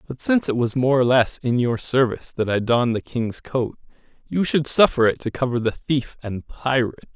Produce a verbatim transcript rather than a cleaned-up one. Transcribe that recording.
But since it was more or less in your service that I donned the king's coat, you should suffer it to cover the thief and pirate.